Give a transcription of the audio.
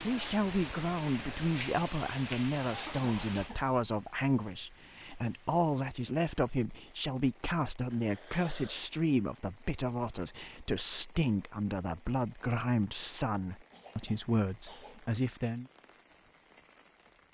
We shall be ground between the upper and the nether stones in the towers of Anguish, and all that is left of him shall be cast on the accursed stream of the bitter waters, to stink under the blood-grimed sun." His words, as if then